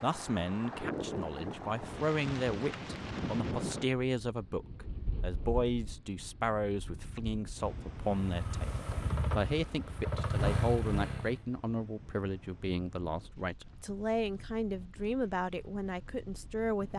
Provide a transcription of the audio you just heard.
Thus men catch knowledge by throwing their wit on the posteriors of a book, as boys do sparrows with flinging salt upon their tail. But I here think fit to lay hold on that great and honourable privilege of being the last writer. To lay and kind of dream about it when I couldn't stir without